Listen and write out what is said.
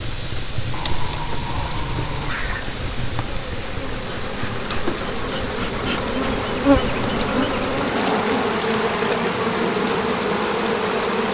(no speech)